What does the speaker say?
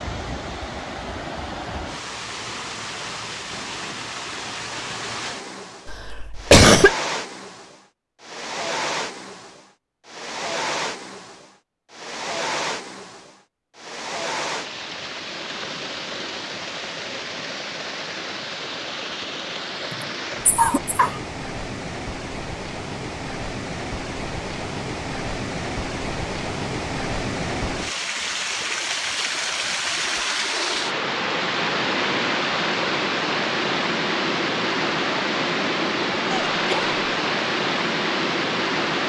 (no speech)